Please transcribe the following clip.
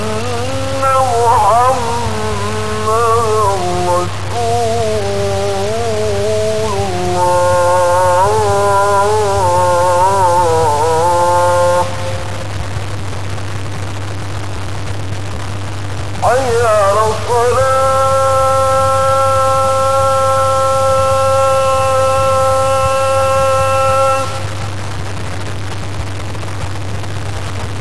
(no speech)